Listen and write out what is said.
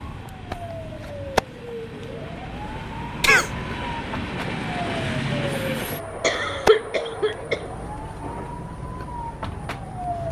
(no speech)